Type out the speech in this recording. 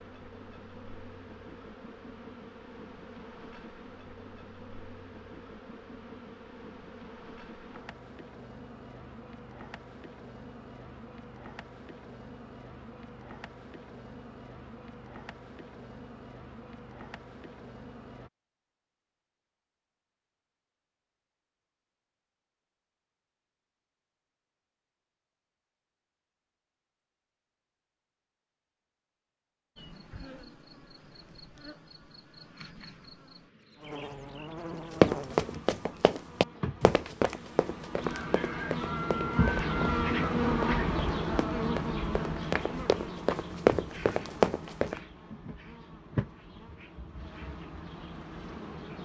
(no speech)